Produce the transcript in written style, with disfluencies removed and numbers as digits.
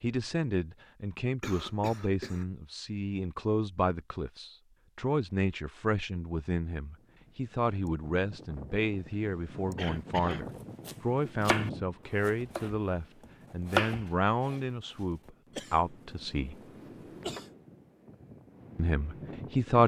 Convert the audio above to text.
He descended and came to a small basin of sea enclosed by the cliffs. Troy's nature freshened within him. He thought he would rest and bathe here before going farther. Troy found himself carried to the left and then round in a swoop out to sea. He thought